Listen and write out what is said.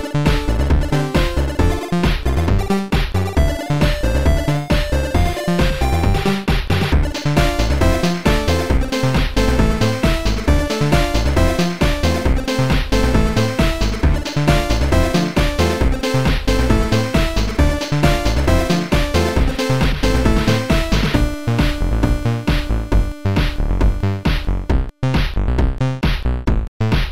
(no speech)